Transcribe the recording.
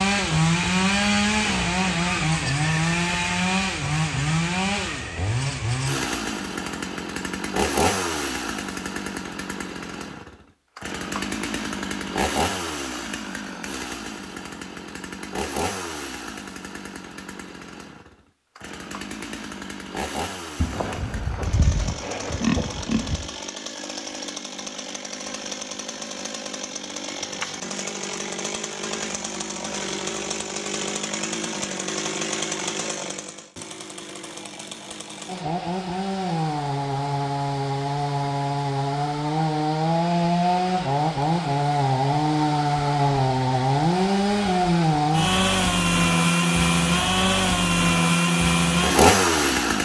(no speech)